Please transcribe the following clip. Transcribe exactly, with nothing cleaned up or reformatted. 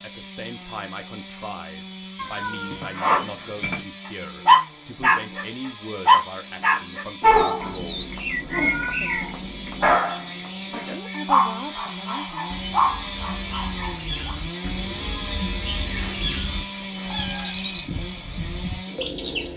At the same time, I contrive, by means I might not go into here, to prevent any word of our action from getting abroad. Still ever was, Mother.